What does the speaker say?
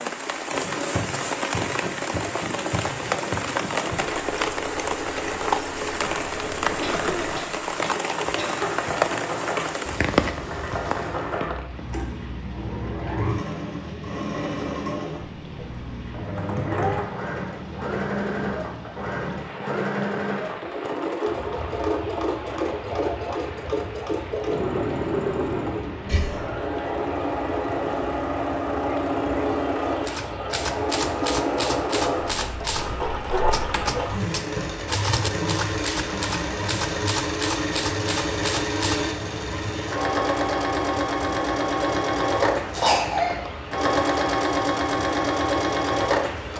(no speech)